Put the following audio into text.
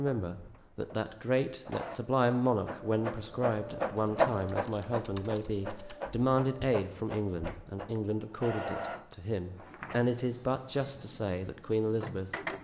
Remember that great, that sublime monarch, when proscribed at one time, as my husband may be, demanded aid from England, and England accorded it to him. And it is but just to say that Queen Elizabeth